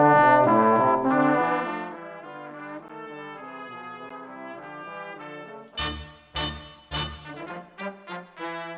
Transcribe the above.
(no speech)